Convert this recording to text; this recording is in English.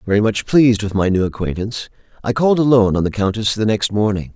Very much pleased with my new acquaintance, I called alone on the Countess the next morning.